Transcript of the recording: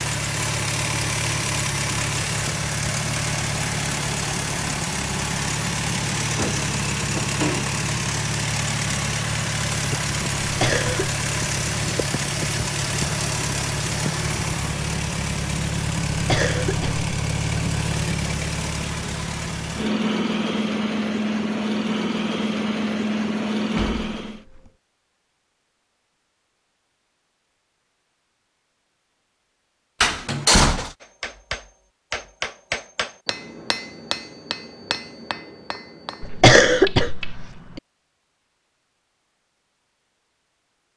(no speech)